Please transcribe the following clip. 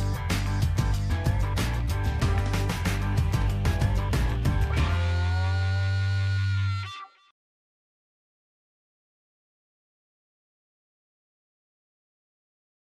(no speech)